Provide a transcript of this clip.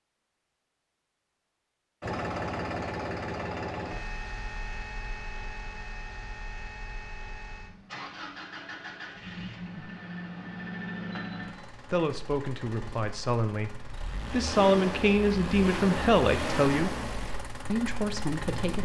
Fellow spoken to replied sullenly, "This Solomon Kane is a demon from hell, I tell you." Strange horseman could take it